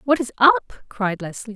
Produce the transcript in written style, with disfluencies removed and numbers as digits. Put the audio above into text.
"What is up?" cried Leslie.